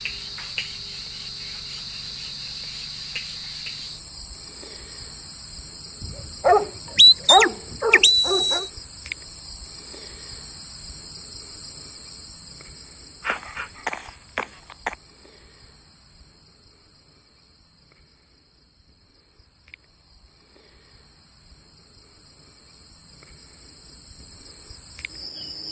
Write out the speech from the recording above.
(no speech)